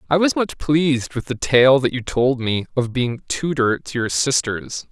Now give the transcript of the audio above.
I was much pleased with the tale that you told me of being tutor to your sisters.